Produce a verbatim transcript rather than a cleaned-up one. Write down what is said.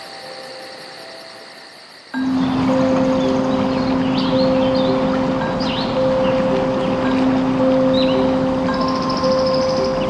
(no speech)